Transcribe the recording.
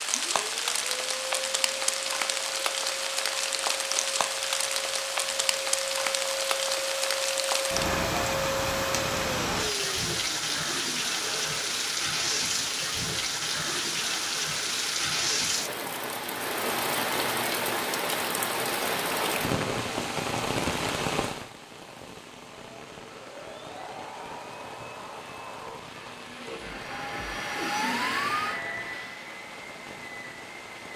(no speech)